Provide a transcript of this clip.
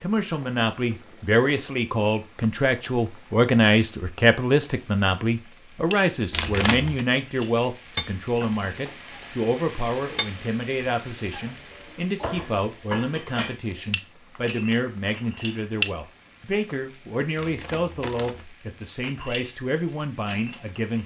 Commercial monopoly, variously called contractual, organized, or capitalistic monopoly, arises where men unite their wealth to control a market, to overpower or intimidate opposition, and to keep out or limit competition by the mere magnitude of their wealth. The baker ordinarily sells the loaf at the same price to everyone buying a given